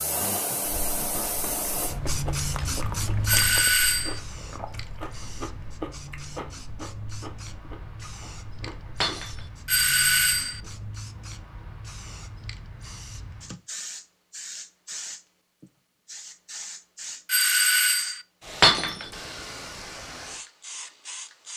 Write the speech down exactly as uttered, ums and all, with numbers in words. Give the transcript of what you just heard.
(no speech)